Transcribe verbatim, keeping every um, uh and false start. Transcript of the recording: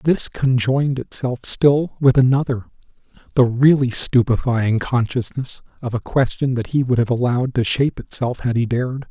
This conjoined itself still with another, the really stupefying consciousness of a question that he would have allowed to shape itself had he dared.